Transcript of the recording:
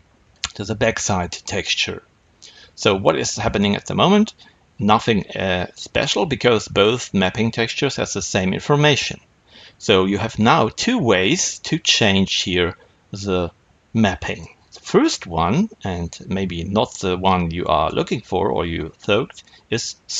to the backside texture. So what is happening at the moment? Nothing special, because both mapping textures has the same information. So you have now two ways to change here the mapping. The first one, and maybe not the one you are looking for or you thought, is